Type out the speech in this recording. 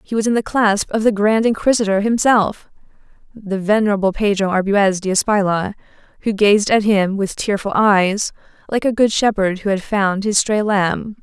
he was in the clasp of the Grand Inquisitor himself, the venerable Pedro Arbuez de Espila, who gazed at him with tearful eyes, like a good shepherd who had found his stray lamb.